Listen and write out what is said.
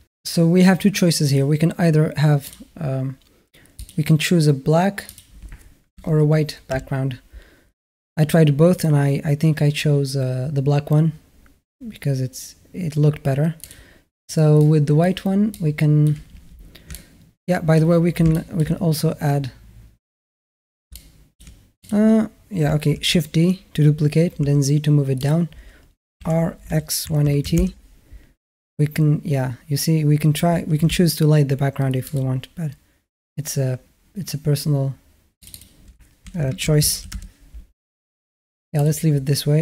So we have two choices here. We can either have, we can choose a black or a white background. I tried both, and I think I chose the black one because it looked better. So with the white one, we can, yeah, by the way, we can also add, yeah, okay, Shift D to duplicate, and then Z to move it down, RX 180. We can, yeah, you see, we can choose to light the background if we want, but it's a personal choice. Yeah, let's leave it this way.